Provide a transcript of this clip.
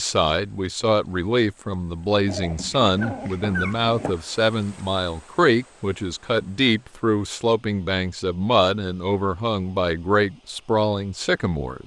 side, we sought relief from the blazing sun within the mouth of 7 Mile Creek, which is cut deep through sloping banks of mud and overhung by great sprawling sycamores.